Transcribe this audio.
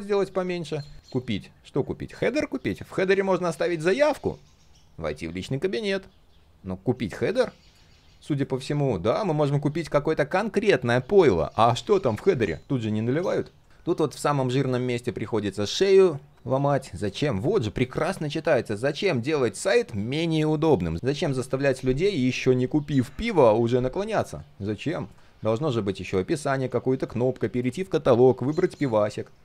сделать поменьше. Купить. Что купить? Хедер купить? В хедере можно оставить заявку. Войти в личный кабинет. Но купить хедер? Судя по всему, да, мы можем купить какое-то конкретное пойло. А что там в хедере? Тут же не наливают. Тут вот в самом жирном месте приходится шею ломать. Зачем? Вот же, прекрасно читается. Зачем делать сайт менее удобным? Зачем заставлять людей, еще не купив пиво, уже наклоняться? Зачем? Должно же быть еще описание, какую-то кнопку, перейти в каталог, выбрать пивасик.